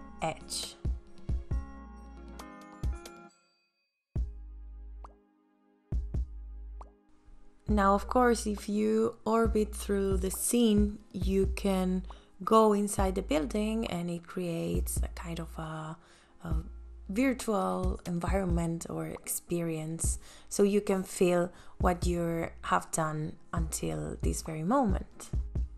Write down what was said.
H. Now, of course, if you orbit through the scene, you can go inside the building and it creates a kind of a virtual environment or experience, so you can feel what you have done until this very moment.